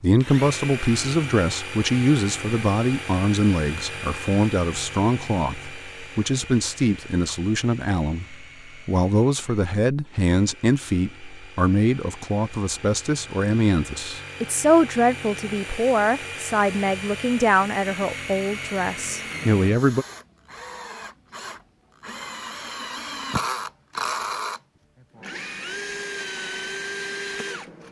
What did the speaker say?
The incombustible pieces of dress which he uses for the body, arms, and legs are formed out of strong cloth, which has been steeped in a solution of alum, while those for the head, hands, and feet are made of cloth of asbestos or amianthus. "It's so dreadful to be poor," sighed Meg, looking down at her old dress. Nearly everybody...